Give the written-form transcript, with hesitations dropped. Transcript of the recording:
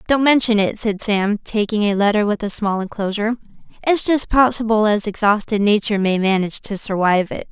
"Don't mention it," said Sam, taking a letter with a small enclosure. "It's just possible as exhausted nature may manage to survive it."